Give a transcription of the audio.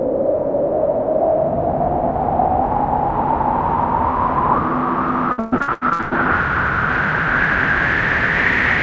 (no speech)